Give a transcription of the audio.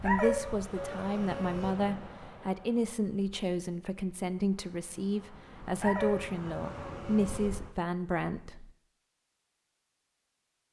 And this was the time that my mother had innocently chosen for consenting to receive as her daughter-in-law, Mrs. Van Brandt.